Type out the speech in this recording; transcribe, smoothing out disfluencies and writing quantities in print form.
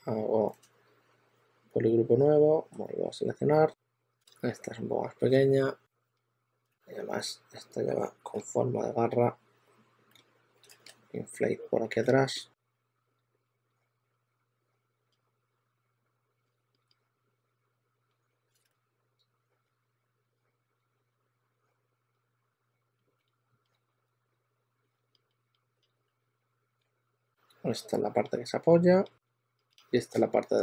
hago poligrupo nuevo, vuelvo a seleccionar. Esta es un poco más pequeña y además esta lleva con forma de garra. Inflate por aquí atrás. Esta es la parte que se apoya y esta es la parte de